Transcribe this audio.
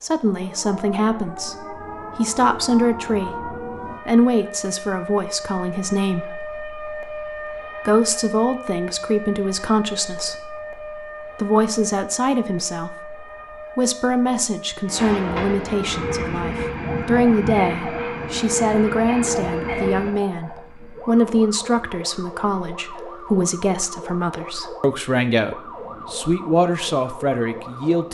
Suddenly, something happens. He stops under a tree and waits as for a voice calling his name. Ghosts of old things creep into his consciousness. The voices outside of himself whisper a message concerning the limitations of life. During the day, she sat in the grandstand with a young man, one of the instructors from the college, who was a guest of her mother's. Brooks rang out, "Sweetwater saw Frederick yield